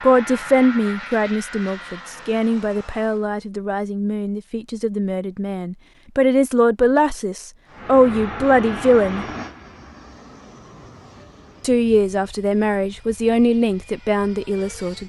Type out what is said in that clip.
"God defend me!" cried Mr. Mogford, scanning by the pale light of the rising moon the features of the murdered man. "But it is Lord Bellasis! Oh, you bloody villain!" 2 years after their marriage was the only link that bound the ill-assorted